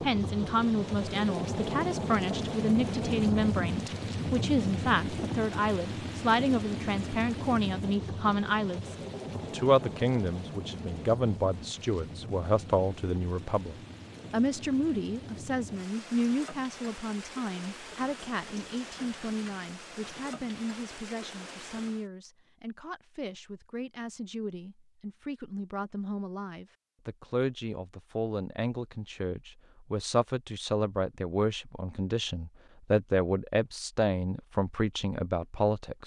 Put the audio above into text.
Hence, in common with most animals, the cat is furnished with a nictitating membrane, which is, in fact, a third eyelid, sliding over the transparent cornea beneath the common eyelids. 2 other kingdoms, which had been governed by the Stuarts, were hostile to the new republic. A Mr. Moody of Sesmond, near Newcastle upon Tyne, had a cat in 1829, which had been in his possession for some years, and caught fish with great assiduity, and frequently brought them home alive. The clergy of the fallen Anglican Church were suffered to celebrate their worship on condition that they would abstain from preaching about politics.